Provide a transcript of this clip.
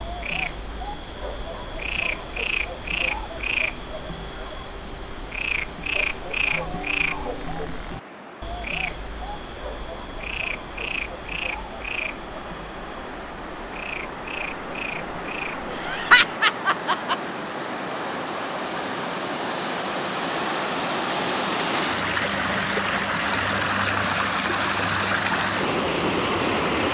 (no speech)